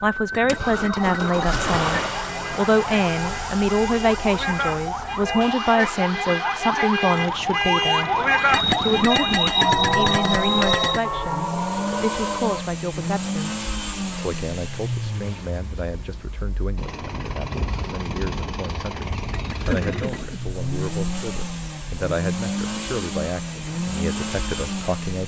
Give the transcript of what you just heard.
Life was very pleasant in Avonlea that summer, although Anne, amid all her vacation joys, was haunted by a sense of something gone which should be there. She would not admit, even in her inmost reflections, that this was caused by Gilbert's absence. So again I told this strange man that I had just returned to England after so many years in a foreign country, that I had known Crystal when we were both children, and that I had met her purely by accident when he had detected us talking outside.